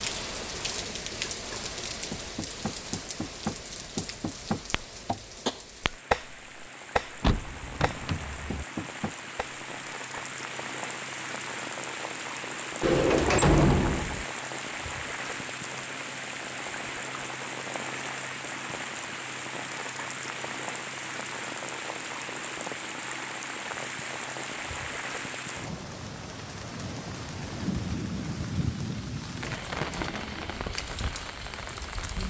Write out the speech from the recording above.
(no speech)